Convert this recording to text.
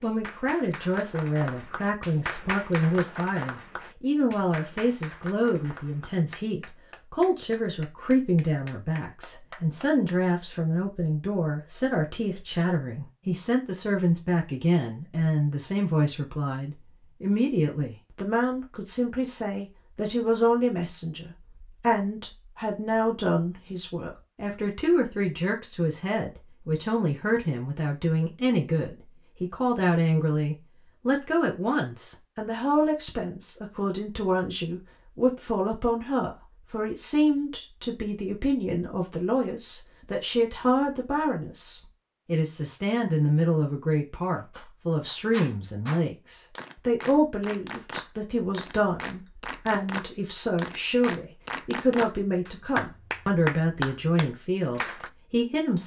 When we crowded joyfully around a crackling, sparkling wood fire, even while our faces glowed with the intense heat, cold shivers were creeping down our backs, and sudden drafts from an opening door set our teeth chattering. He sent the servants back again, and the same voice replied, "Immediately." The man could simply say that he was only a messenger, and had now done his work. After 2 or 3 jerks to his head, which only hurt him without doing any good, he called out angrily, "Let go at once!" And the whole expense, according to Anjou, would fall upon her, for it seemed to be the opinion of the lawyers that she had hired the Baroness. It is to stand in the middle of a great park, full of streams and lakes. They all believed that it was done, and if so, surely it could not be made to come. Wander about the adjoining fields, he hid himself